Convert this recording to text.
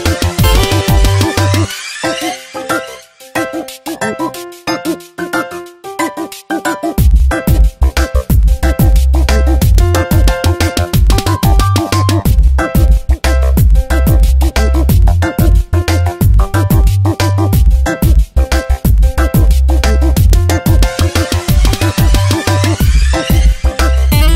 (no speech)